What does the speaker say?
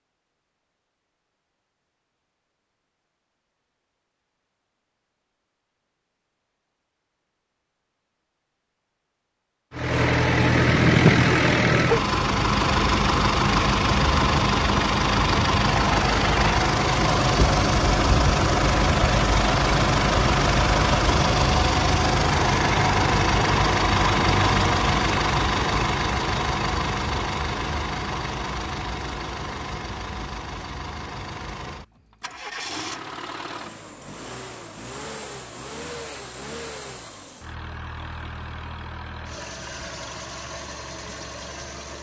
(no speech)